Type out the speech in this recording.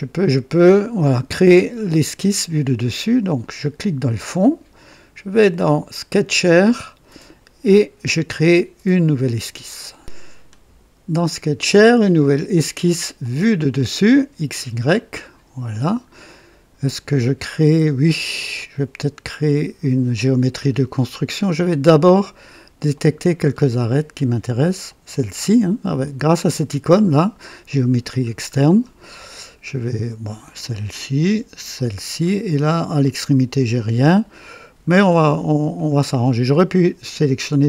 Je peux voilà, créer l'esquisse vue de dessus. Donc je clique dans le fond, je vais dans Sketcher et je crée une nouvelle esquisse. Dans Sketcher, une nouvelle esquisse vue de dessus, XY, voilà. Est-ce que je crée? Oui, je vais peut-être créer une géométrie de construction. Je vais d'abord détecter quelques arêtes qui m'intéressent. Celle-ci, hein, grâce à cette icône-là, géométrie externe. Je vais, bon, celle-ci, et là, à l'extrémité, j'ai rien. Mais on va s'arranger. J'aurais pu sélectionner